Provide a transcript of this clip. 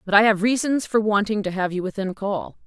but I have reasons for wanting to have you within call.